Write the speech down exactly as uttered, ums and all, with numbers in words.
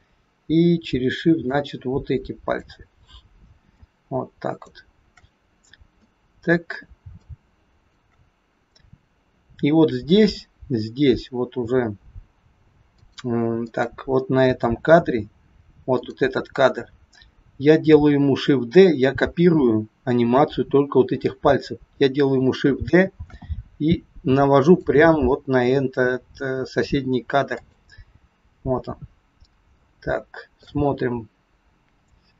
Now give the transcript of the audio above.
И через Shift, значит, вот эти пальцы. Вот так вот. Так. И вот здесь, здесь, вот уже, так, вот на этом кадре, вот, вот этот кадр, я делаю ему Shift-D, я копирую анимацию только вот этих пальцев. Я делаю ему Shift-D и навожу прямо вот на этот соседний кадр. Вот он. Так, смотрим.